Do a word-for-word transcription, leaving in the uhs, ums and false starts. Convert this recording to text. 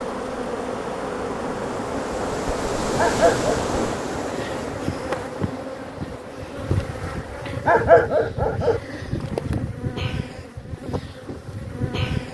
(no speech)